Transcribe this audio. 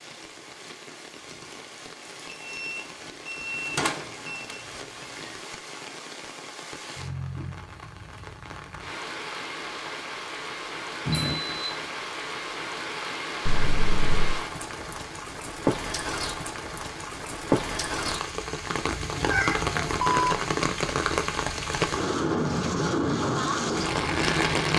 (no speech)